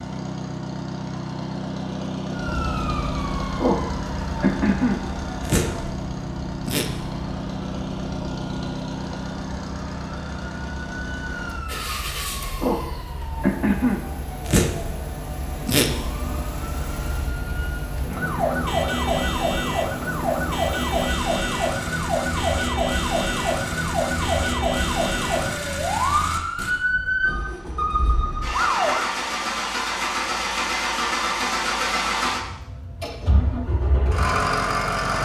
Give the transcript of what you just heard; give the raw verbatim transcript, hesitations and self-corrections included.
(no speech)